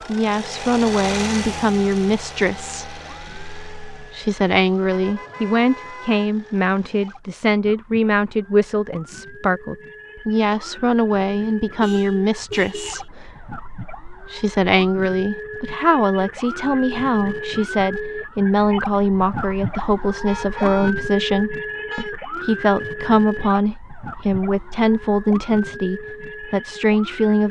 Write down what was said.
Yes, run away and become your mistress, she said angrily. He went, came, mounted, descended, remounted, whistled, and sparkled. Yes, run away and become your mistress, she said angrily. But how, Alexei? Tell me how, she said, in melancholy mockery at the hopelessness of her own position. He felt come upon him with tenfold intensity that strange feeling of